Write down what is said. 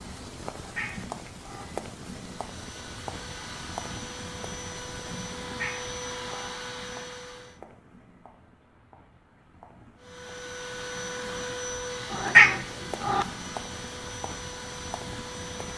(no speech)